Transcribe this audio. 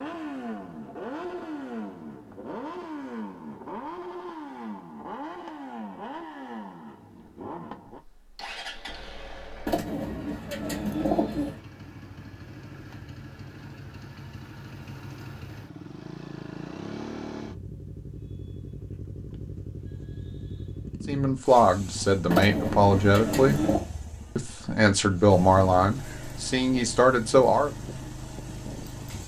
Seaman flogged, said the mate apologetically. Answered Bill Marline, seeing he started so